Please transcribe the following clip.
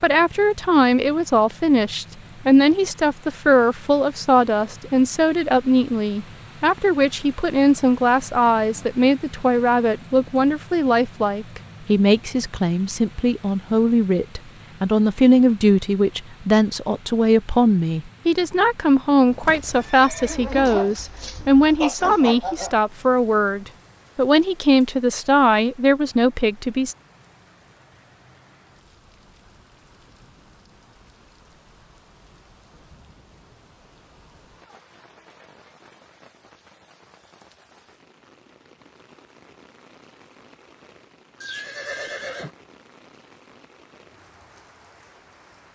But after a time it was all finished, and then he stuffed the fur full of sawdust and sewed it up neatly, after which he put in some glass eyes that made the toy rabbit look wonderfully lifelike. He makes his claim simply on Holy Writ, and on the feeling of duty which thence ought to weigh upon me. He does not come home quite so fast as he goes, and when he saw me he stopped for a word. But when he came to the sty, there was no pig to be seen.